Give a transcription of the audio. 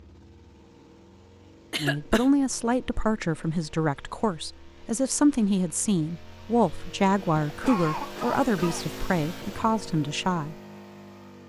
but only a slight departure from his direct course, as if something he had seen, wolf, jaguar, cougar, or other beast of prey, had caused him to shy.